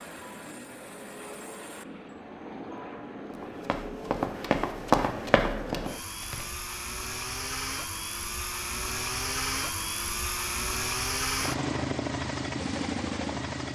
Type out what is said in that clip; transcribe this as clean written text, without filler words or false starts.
(no speech)